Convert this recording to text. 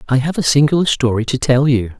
I have a singular story to tell you.